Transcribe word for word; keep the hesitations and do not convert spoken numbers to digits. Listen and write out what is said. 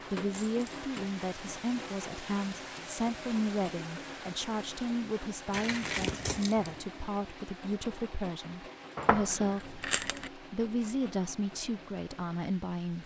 The Vizier, feeling that his end was at hand, sent for Noureddin, and charged him with his dying threat never to part with the beautiful Persian. To herself: "The Vizir does me too great honour in buying